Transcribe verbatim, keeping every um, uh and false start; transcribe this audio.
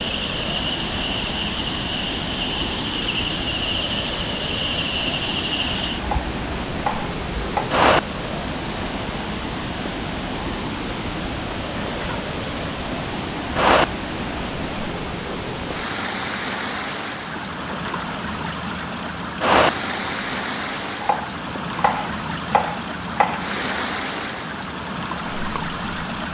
(no speech)